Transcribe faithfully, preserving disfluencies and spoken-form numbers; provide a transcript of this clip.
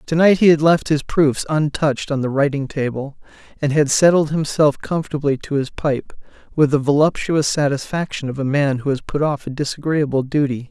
Tonight he had left his proofs untouched on the writing table, and had settled himself comfortably to his pipe, with the voluptuous satisfaction of a man who has put off a disagreeable duty.